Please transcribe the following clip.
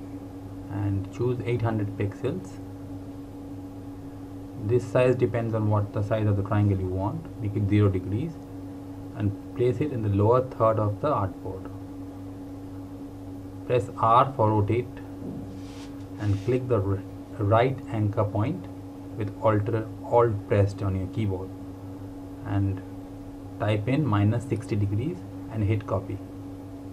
and choose 800 pixels. This size depends on what the size of the triangle you want. Make it 0 degrees and place it in the lower third of the artboard. Press R for rotate and click the right anchor point with Alt pressed on your keyboard and type in -60 degrees and hit copy.